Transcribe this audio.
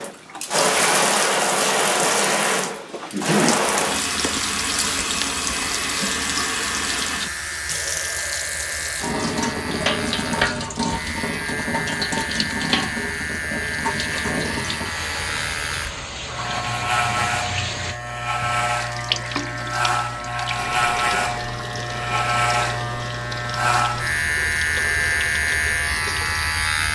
(no speech)